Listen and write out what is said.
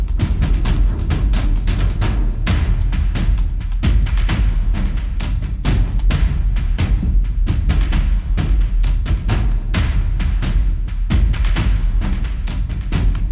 (no speech)